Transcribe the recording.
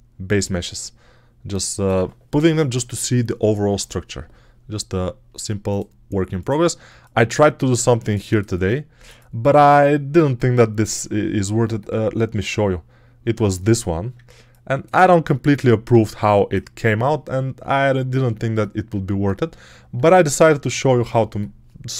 base meshes. Just putting them just to see the overall structure. Just a simple work in progress. I tried to do something here today, but I didn't think that this is worth it. Let me show you. It was this one, and I don't completely approve how it came out, and I didn't think that it would be worth it, but I decided to show you how to